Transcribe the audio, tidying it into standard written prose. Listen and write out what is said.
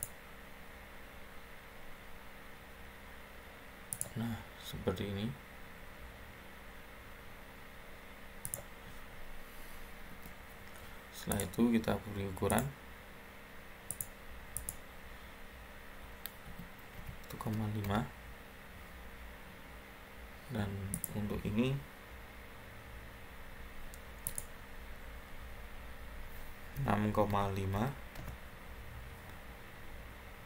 Nah, seperti ini. Setelah itu kita beri ukuran 1,5, dan untuk ini